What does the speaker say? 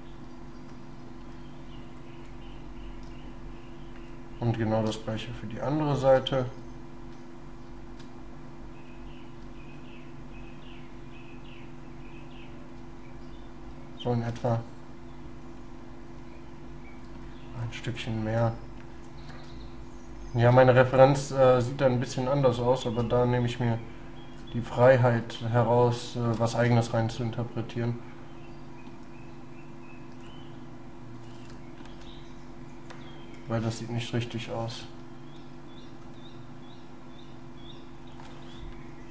Und genau das gleiche für die andere Seite. So in etwa. Ein Stückchen mehr. Ja, meine Referenz sieht dann ein bisschen anders aus, aber da nehme ich mir die Freiheit heraus, was Eigenes rein zu interpretieren. Weil das sieht nicht richtig aus.